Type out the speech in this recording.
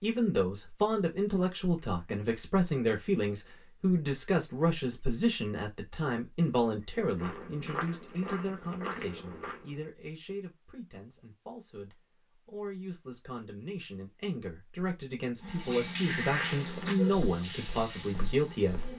Even those fond of intellectual talk and of expressing their feelings, who discussed Russia's position at the time, involuntarily introduced into their conversation either a shade of pretense and falsehood, or useless condemnation and anger directed against people accused of actions no one could possibly be guilty of.